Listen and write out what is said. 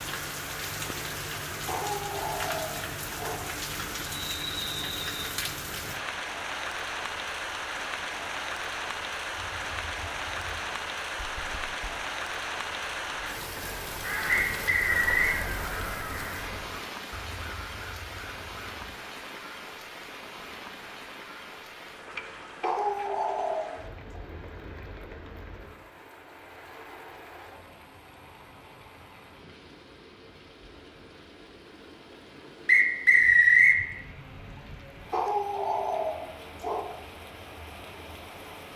(no speech)